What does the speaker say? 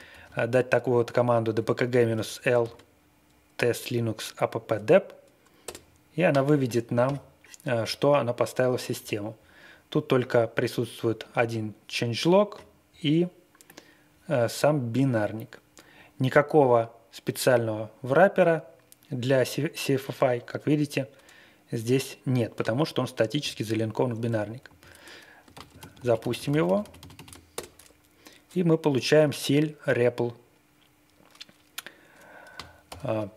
дать такую вот команду dpkg-l test linux app-dep, и она выведет нам, что она поставила в систему. Тут только присутствует один changelog и сам бинарник. Никакого специального wrapper для CFFI, как видите, здесь нет, потому что он статически залинкован в бинарник. Запустим его, и мы получаем CL REPL.